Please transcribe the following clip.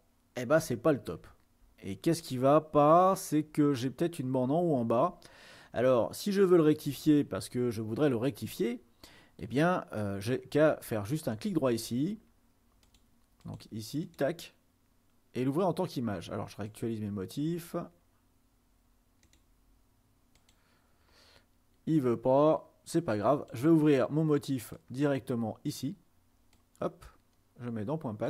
eh ben c'est pas le top. Et qu'est-ce qui va pas? C'est que j'ai peut-être une borne en haut ou en bas. Alors, si je veux le rectifier parce que je voudrais le rectifier, eh bien, j'ai qu'à faire juste un clic droit ici. Donc ici, tac, et l'ouvrir en tant qu'image. Alors, je réactualise mes motifs. Il veut pas, c'est pas grave. Je vais ouvrir mon motif directement ici. Hop, je mets dans point pat.